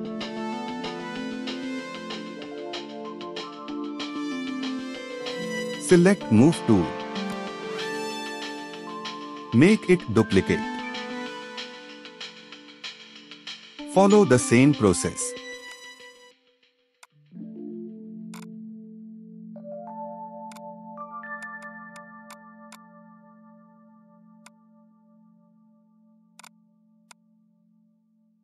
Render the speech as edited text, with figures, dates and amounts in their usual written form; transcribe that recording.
Select Move tool. Make it duplicate. Follow the same process.